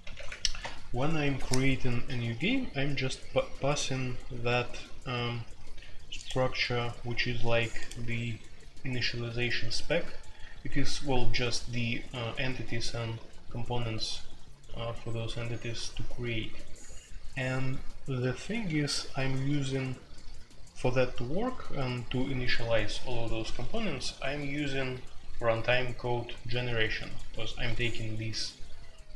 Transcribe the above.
when I'm creating a new game, I'm just passing that structure, which is like the initialization spec. It is, well, just the entities and components for those entities to create. And the thing is, I'm using, for that to work and to initialize all of those components, I'm using runtime code generation, because I'm taking this